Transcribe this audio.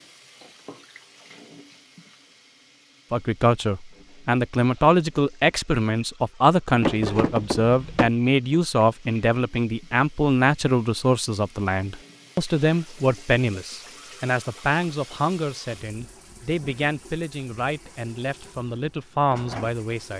Agriculture and the climatological experiments of other countries were observed and made use of in developing the ample natural resources of the land. Most of them were penniless, and as the pangs of hunger set in, they began pillaging right and left from the little farms by the wayside.